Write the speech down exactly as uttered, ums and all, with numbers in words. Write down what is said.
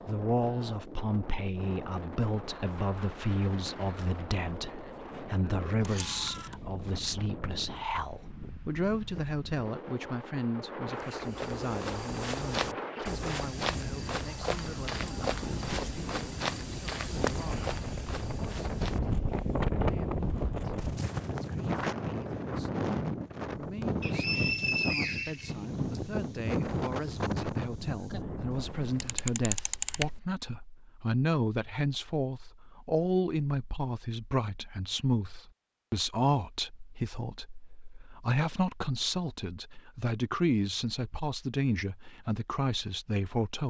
The walls of Pompeii are built above the fields of the dead and the rivers of the sleepless hell." We drove to the hotel at which my friend was accustomed to reside when he was in London. He was meanwhile working over an excellent little account of his studio and himself in the larder. Our subject, I am not as creaturely as he, remained assigned to his aunt's bedside on the third day of our residence at the hotel, and was present at her death. "What matter? I know that henceforth all in my path is bright and smooth. This art," he thought, "I have not consulted thy decrees since I passed the danger and the crisis they foretold.